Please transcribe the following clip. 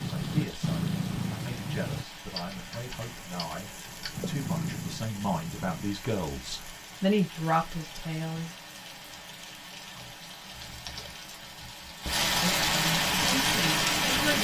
My dear son, I may be jealous, but I am afraid Hope and I are too much of the same mind about these girls. Then he dropped his tail.